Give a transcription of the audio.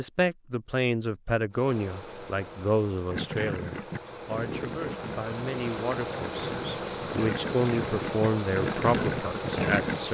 suspect the plains of Patagonia, like those of Australia, are traversed by many watercourses, which only perform their proper parts at